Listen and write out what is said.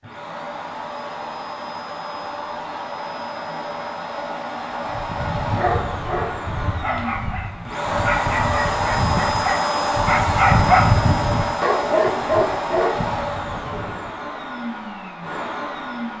(no speech)